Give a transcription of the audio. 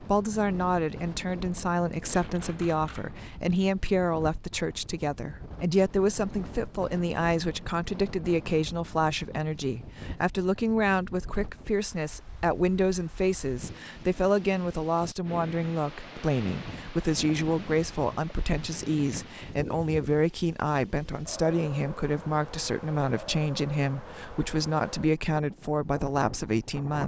Baldassarre nodded and turned in silent acceptance of the offer, and he and Piero left the church together. And yet there was something fitful in the eyes which contradicted the occasional flash of energy. After looking round with quick fierceness at windows and faces, they fell again with a lost and wandering look, explaining, with his usual graceful, unpretentious ease, and only a very keen eye bent on studying him could have marked a certain amount of change in him which was not to be accounted for by the lapse of 18 months.